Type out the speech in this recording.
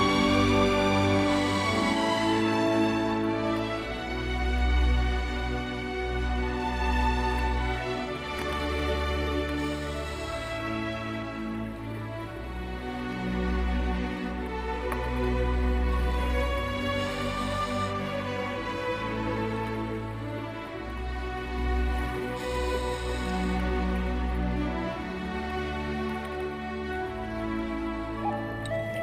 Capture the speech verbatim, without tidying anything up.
(no speech)